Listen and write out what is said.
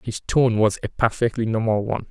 His tone was a perfectly normal one.